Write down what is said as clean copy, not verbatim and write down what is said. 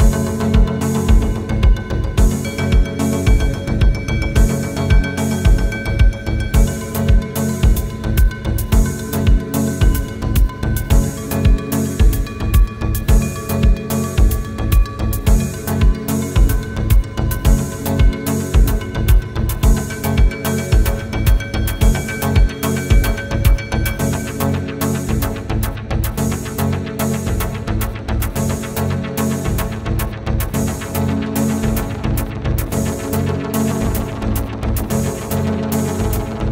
(no speech)